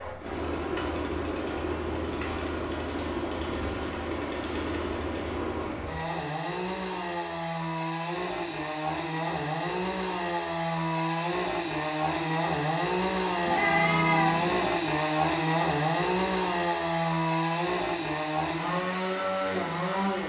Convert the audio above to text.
(no speech)